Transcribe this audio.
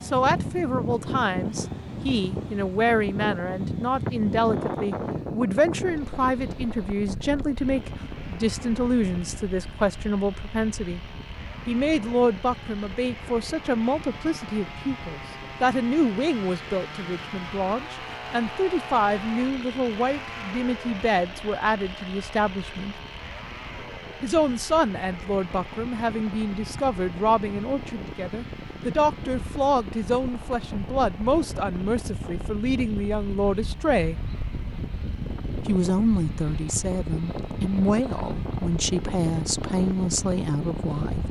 So at favorable times, he, in a wary manner and not indelicately, would venture in private interviews gently to make distant allusions to this questionable propensity. He made Lord Buckram a bait for such a multiplicity of pupils that a new wing was built to Richmond Lodge, and 35 new little white dimity beds were added to the establishment. His own son and Lord Buckram having been discovered robbing an orchard together, the doctor flogged his own flesh and blood most unmercifully for leading the young lord astray. She was only 37 and well when she passed painlessly out of life.